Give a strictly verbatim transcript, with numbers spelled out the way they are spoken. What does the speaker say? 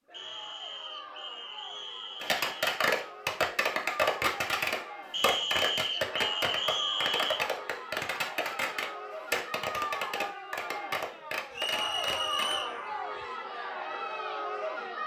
(no speech)